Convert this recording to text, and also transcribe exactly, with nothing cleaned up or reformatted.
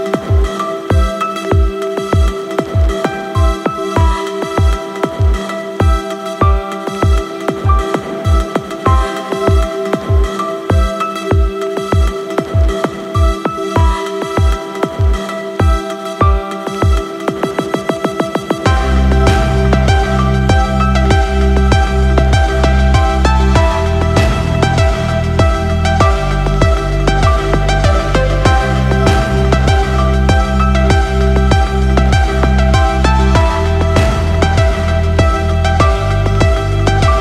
(no speech)